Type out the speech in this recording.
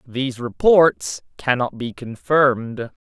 These reports cannot be confirmed.